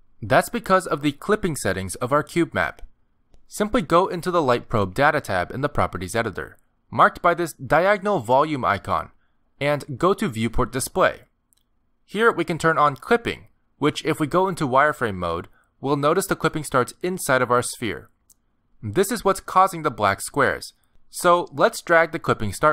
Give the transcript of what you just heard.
That's because of the clipping settings of our cube map. Simply go into the Light Probe Data tab in the Properties Editor, marked by this diagonal volume icon, and go to Viewport Display. Here we can turn on clipping, which if we go into wireframe mode, we'll notice the clipping starts inside of our sphere. This is what's causing the black squares, so let's drag the clipping start